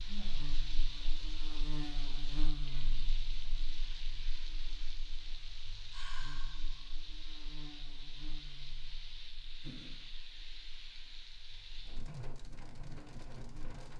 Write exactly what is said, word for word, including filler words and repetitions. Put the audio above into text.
(no speech)